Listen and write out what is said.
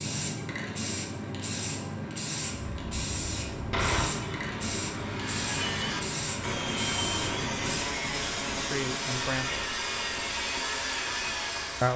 Tree on the ground.